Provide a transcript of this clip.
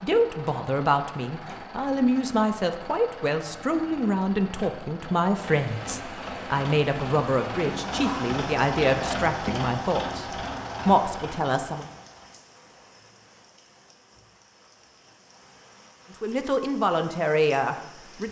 Don't bother about me. I'll amuse myself quite well strolling round and talking to my friends. I made up a rubber of bridge chiefly with the idea of distracting my thoughts. Moss will tell us some to a little involuntary